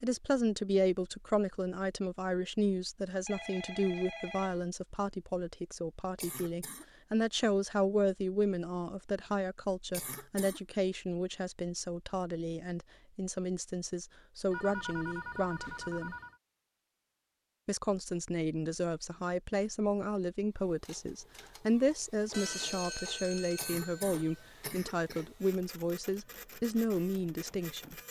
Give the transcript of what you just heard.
It is pleasant to be able to chronicle an item of Irish news that has nothing to do with the violence of party politics or party feeling, and that shows how worthy women are of that higher culture and education which has been so tardily and, in some instances, so grudgingly granted to them. Miss Constance Naden deserves a high place among our living poetesses, and this, as Mrs. Sharp has shown lately in her volume, entitled Women's Voices, is no mean distinction.